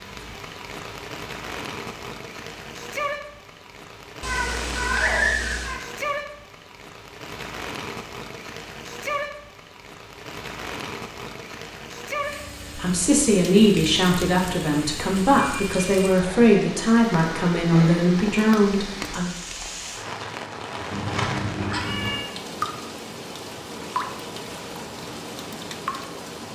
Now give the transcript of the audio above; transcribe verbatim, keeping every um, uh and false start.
And Sissy and Evie shouted after them to come back because they were afraid the tide might come in and they would be drowned.